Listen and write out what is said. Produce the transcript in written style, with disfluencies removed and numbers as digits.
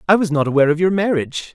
I was not aware of your marriage.